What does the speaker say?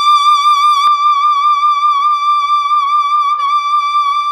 (no speech)